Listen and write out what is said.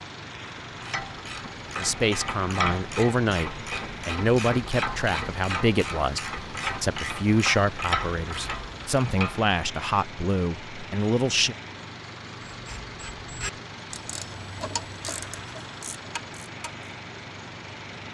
the Space Combine overnight, and nobody kept track of how big it was, except a few sharp operators. Something flashed a hot blue, and the little ship...